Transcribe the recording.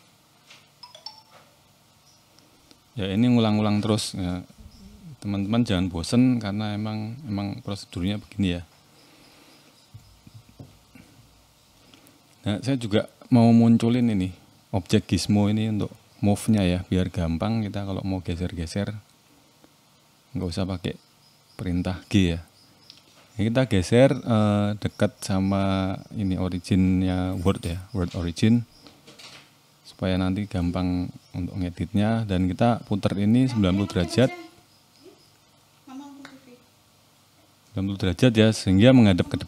Ya ini ngulang-ngulang terus ya. Teman-teman jangan bosen karena emang prosedurnya begini ya. Nah, saya juga mau munculin ini objek gizmo ini untuk move-nya ya, biar gampang kita kalau mau geser-geser nggak usah pakai perintah G ya. Ini kita geser dekat sama ini originnya Word ya, Word origin, supaya nanti gampang untuk ngeditnya. Dan kita putar ini 90 derajat. 90 derajat ya, sehingga menghadap ke depan.